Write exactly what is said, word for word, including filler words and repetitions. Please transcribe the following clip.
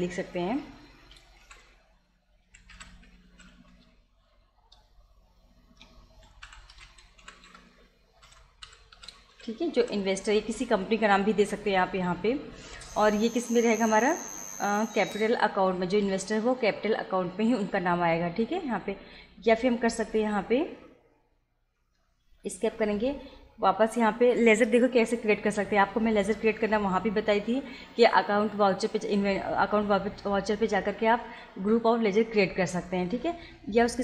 लिख सकते हैं। ठीक है, जो इन्वेस्टर, ये किसी कंपनी का नाम भी दे सकते हैं आप यहाँ पे। और ये किस में रहेगा हमारा कैपिटल अकाउंट में, जो इन्वेस्टर है वो कैपिटल अकाउंट में ही उनका नाम आएगा। ठीक है, यहाँ पे या फिर हम कर सकते हैं यहाँ पे स्केप करेंगे वापस यहाँ पे लेज़र। देखो कैसे क्रिएट कर सकते हैं, आपको मैं लेज़र क्रिएट करना वहाँ भी बताई थी कि अकाउंट वाउचर पे अकाउंट वाउचर पे जाकर के आप ग्रुप ऑफ लेज़र क्रिएट कर सकते हैं। ठीक है, या उसके